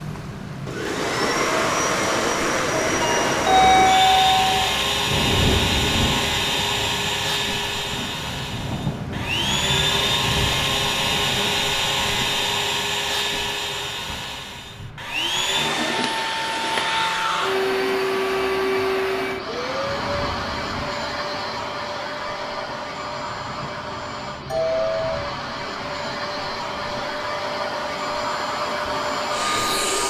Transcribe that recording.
(no speech)